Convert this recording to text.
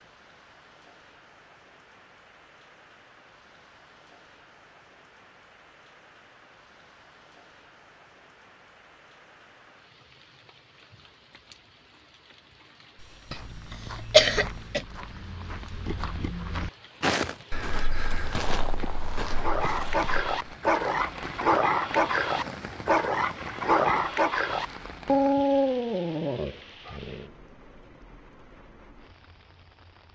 (no speech)